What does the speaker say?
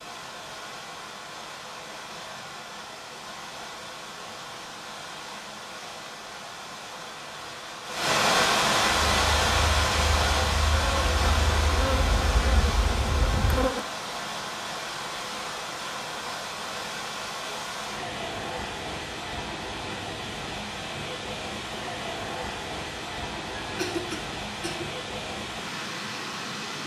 (no speech)